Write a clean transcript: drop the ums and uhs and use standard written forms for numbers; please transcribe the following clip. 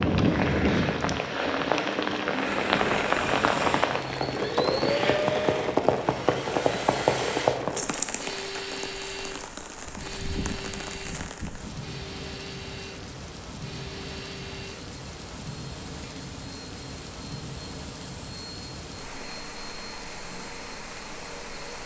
(no speech)